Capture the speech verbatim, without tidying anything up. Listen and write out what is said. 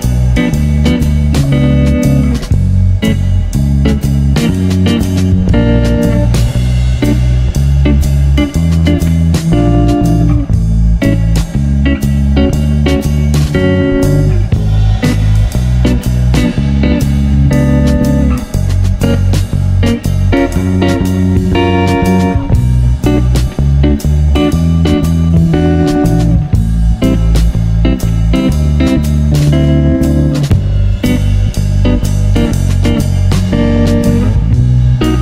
(no speech)